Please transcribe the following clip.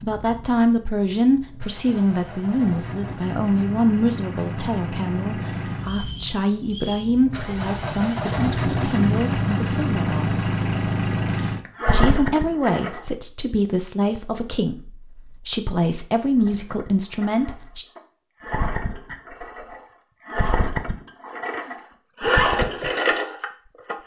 About that time, the Persian, perceiving that the room was lit by only one miserable tallow candle, asked Shahi Ibrahim to light some of the candles in the silver lamps. She is in every way fit to be the slave of a king. She plays every musical instrument.